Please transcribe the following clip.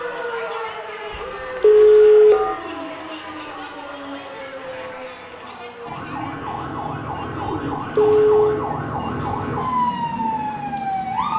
(no speech)